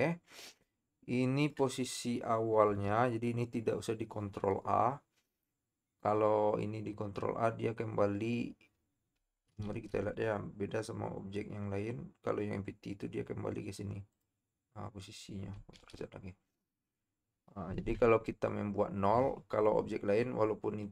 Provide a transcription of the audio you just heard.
Ini posisi awalnya, jadi ini tidak usah dikontrol A. Kalau ini dikontrol A, dia kembali, mari kita lihat ya, beda sama objek yang lain. Kalau yang empty itu dia kembali ke sini. Posisinya lagi. Jadi kalau kita membuat 0, kalau objek lain walaupun